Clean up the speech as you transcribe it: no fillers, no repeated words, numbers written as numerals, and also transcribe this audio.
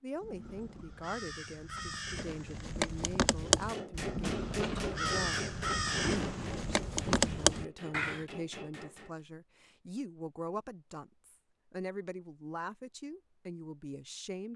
The only thing to be guarded against is the danger of being able out through the gate into the well. Your tone of irritation and displeasure. You will grow up a dunce, and everybody will laugh at you, and you will be ashamed